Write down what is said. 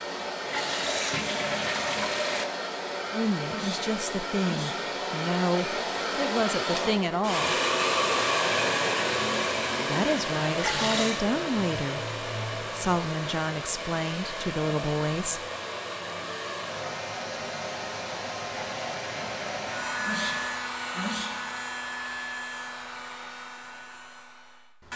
Only it was just a thing. No, it wasn't the thing at all. That is why it is called a dumbwaiter, Solomon John explained to the little boys.